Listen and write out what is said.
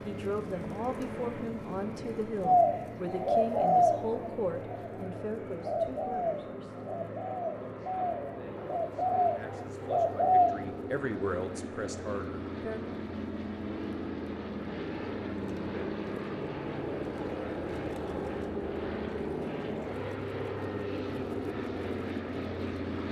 He drove them all before him onto the hill, where the king and his whole court and Pharaoh's 2 brothers were standing. Actions flushed by victory everywhere else pressed harder.